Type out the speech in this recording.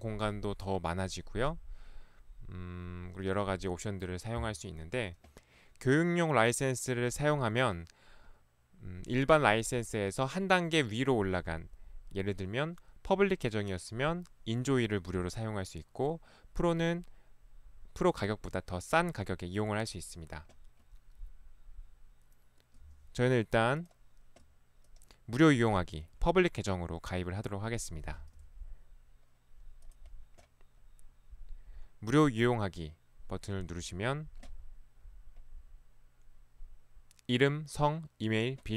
공간도 더 많아지고요. 그리고 여러가지 옵션들을 사용할 수 있는데, 교육용 라이센스를 사용하면 일반 라이센스에서 한 단계 위로 올라간, 예를 들면 퍼블릭 계정이었으면 인조이를 무료로 사용할 수 있고, 프로는 프로 가격보다 더 싼 가격에 이용을 할 수 있습니다. 저희는 일단 무료 이용하기 퍼블릭 계정으로 가입을 하도록 하겠습니다. 무료 이용하기 버튼을 누르시면 이름, 성, 이메일,